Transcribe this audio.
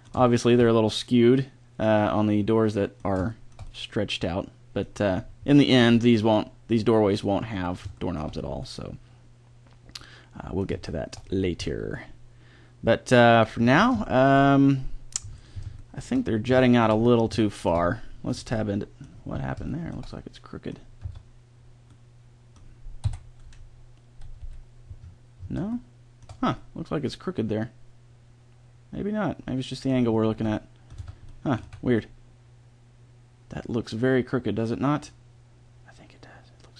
Obviously, they're a little skewed on the doors that are stretched out, but in the end, these doorways won't have doorknobs at all. So we'll get to that later. But for now, I think they're jutting out a little too far. Let's tab into what happened there. It looks like it's crooked. No? Huh, looks like it's crooked there. Maybe not. Maybe it's just the angle we're looking at. Huh, weird. That looks very crooked, does it not? I think it does. It looks